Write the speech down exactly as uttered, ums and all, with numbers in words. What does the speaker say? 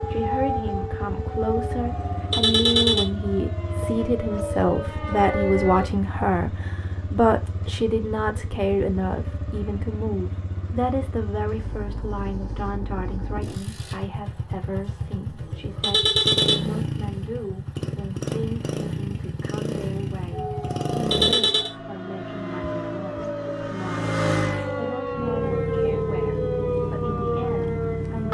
She heard him come closer and knew when he seated himself that he was watching her, but she did not care enough even to move. "That is the very first line of John Jardin's writing I have ever seen," she said. "Most men do when things begin to come their way. He lives on making money alone. Mine. I don't know or care where, but in the end, I'm